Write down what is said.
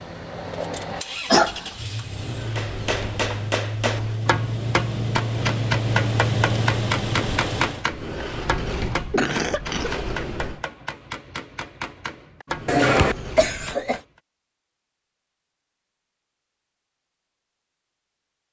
(no speech)